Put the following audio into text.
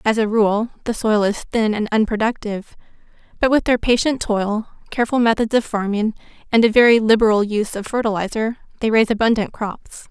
As a rule, the soil is thin and unproductive, but with their patient toil, careful methods of farming, and a very liberal use of fertilizer, they raise abundant crops.